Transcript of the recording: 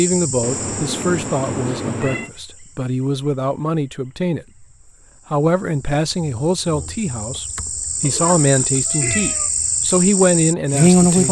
Leaving the boat, his first thought was of breakfast, but he was without money to obtain it. However, in passing a wholesale tea house, he saw a man tasting tea, so he went in and asked the